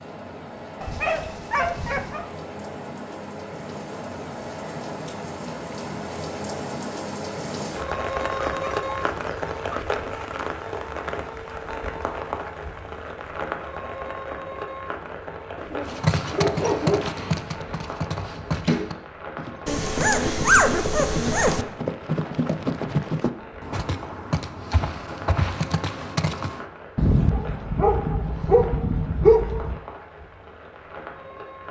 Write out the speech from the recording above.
(no speech)